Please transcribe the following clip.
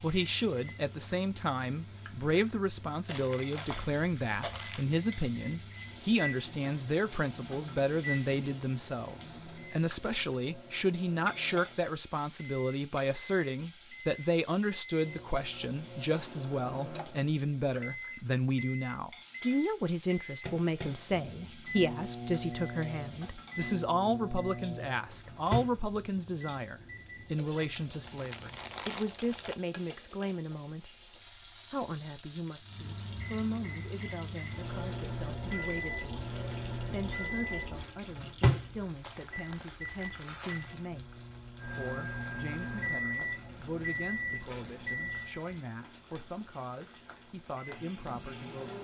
But he should, at the same time, brave the responsibility of declaring that, in his opinion, he understands their principles better than they did themselves. And especially should he not shirk that responsibility by asserting that they understood the question just as well, and even better, than we do now. "Do you know what his interest will make him say?" he asked as he took her hand. This is all Republicans ask, all Republicans desire, in relation to slavery. It was this that made him exclaim in a moment, "How unhappy you must be!" For a moment Isabel's answer caused itself to be waited for. Then she heard herself utter it with a stillness that Pansy's attention seemed to make. For James McHenry voted against the prohibition, showing that, for some cause, he thought it improper to vote